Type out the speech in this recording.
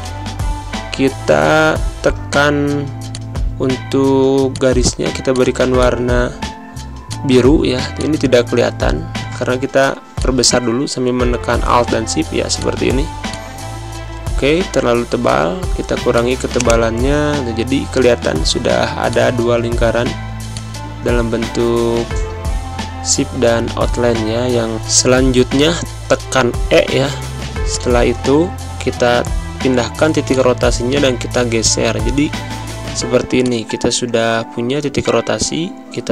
kita tekan untuk garisnya, kita berikan warna biru ya. Ini tidak kelihatan karena kita perbesar dulu sambil menekan Alt dan Shift ya, seperti ini. Oke, terlalu tebal, kita kurangi ketebalannya. Jadi kelihatan sudah ada dua lingkaran dalam bentuk shape dan outline ya. Yang selanjutnya tekan E ya. Setelah itu kita pindahkan titik rotasinya dan kita geser. Jadi seperti ini, kita sudah punya titik rotasi, kita